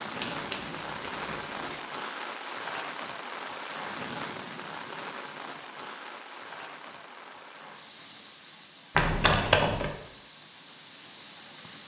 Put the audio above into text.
(no speech)